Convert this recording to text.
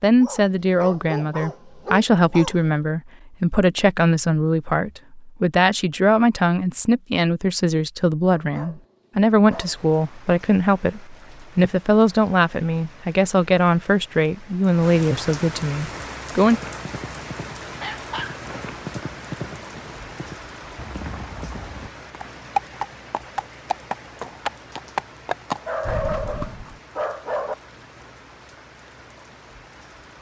Then said the dear old grandmother, "I shall help you to remember, and put a check on this unruly part." With that she drew out my tongue and snipped the end with her scissors till the blood ran. I never went to school, but I couldn't help it. And if the fellows don't laugh at me, I guess I'll get on first rate. You and the lady are so good to me. Going.